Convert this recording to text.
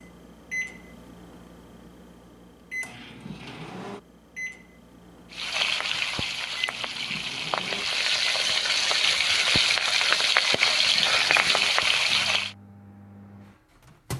(no speech)